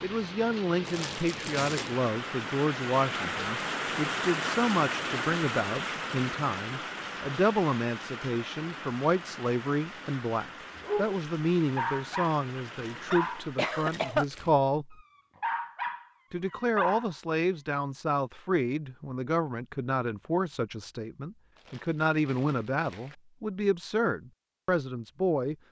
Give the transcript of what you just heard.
It was young Lincoln's patriotic love for George Washington which did so much to bring about, in time, a double emancipation from white slavery and black. That was the meaning of their song as they trooped to the front of his call to declare all the slaves down south freed when the government could not enforce such a statement and could not even win a battle would be absurd. The President's boy